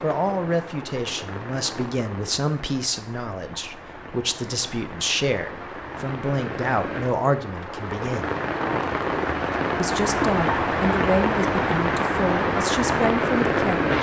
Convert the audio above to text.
For all refutation must begin with some piece of knowledge which the disputants share. From blank doubt no argument can begin. It was just dark, and the rain was beginning to fall as she sprang from the carriage